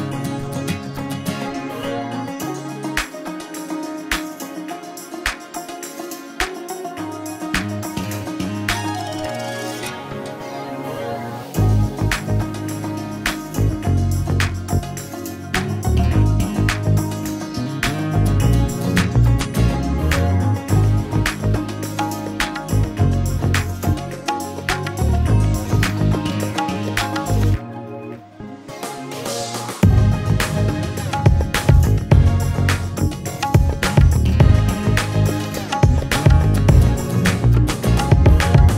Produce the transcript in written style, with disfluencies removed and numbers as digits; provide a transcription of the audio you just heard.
(no speech)